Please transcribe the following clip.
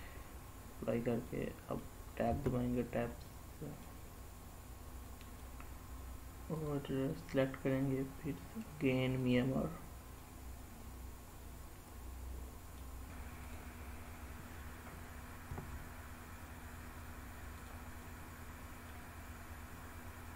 apply करके अब tab दबाएंगे, टैब और सिलेक्ट करेंगे, फिर गेन म्यांमार,